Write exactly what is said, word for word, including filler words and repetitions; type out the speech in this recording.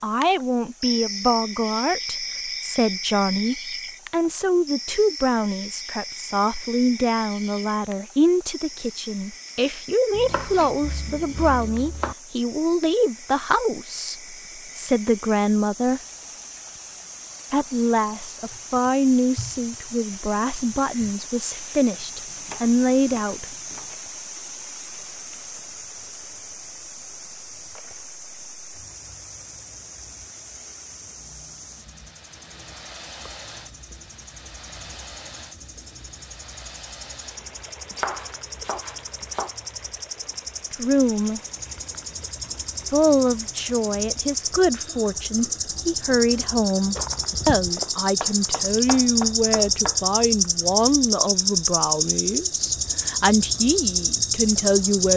"I won't be a boggart," said Johnny. And so the two brownies crept softly down the ladder into the kitchen. "If you make clothes for the brownie, he will leave the house," said the grandmother. At last a fine new suit with brass buttons was finished and laid out. Room. Full of joy at his good fortune, he hurried home. "Well, I can tell you where to find one of the brownies, and he can tell you where